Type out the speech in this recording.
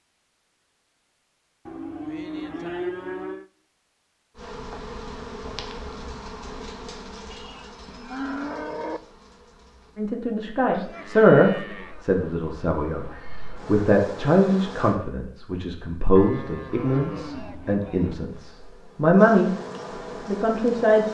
Median timer. Into the sky. Sir, said the little Savoyard, with that childish confidence which is composed of ignorance and innocence. My money. The countryside